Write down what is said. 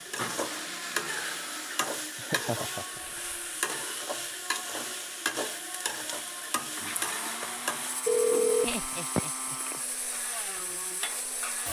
(no speech)